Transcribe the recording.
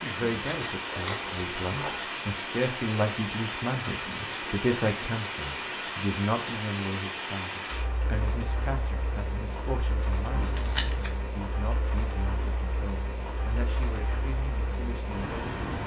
Very delicate task, this one, and scarcely likely to be flattered, to this I cancel. He does not resemble his father, and if Miss Patrick has the misfortune to marry him, he is not weak enough to control her, unless she were extremely and foolishly in love with him.